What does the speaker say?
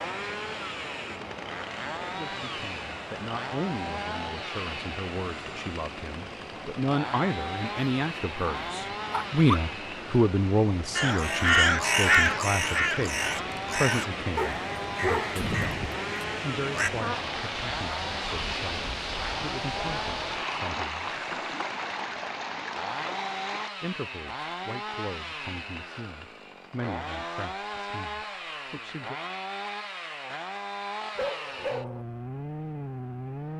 That not only was there no assurance in her words that she loved him, but none either in any act of hers. Weena, who had been rolling a sea urchin down the sloping crash of the cave, presently came with her foot down, and very quietly kept talking about it for the child. It was important, somehow. Intervals, white globes hung from the ceiling, many of them cracked and smeared, which suggested